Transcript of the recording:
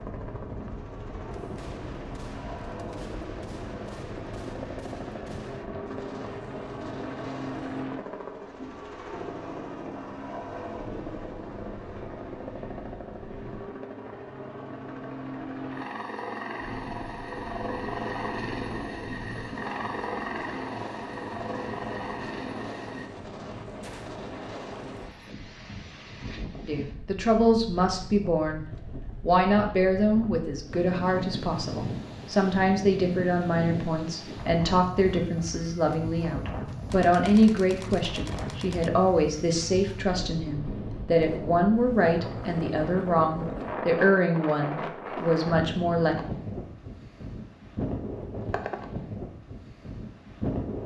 The troubles must be borne. Why not bear them with as good a heart as possible? Sometimes they differed on minor points, and talked their differences lovingly out. But on any great question, she had always this safe trust in him, that if one were right and the other wrong, the erring one was much more likely.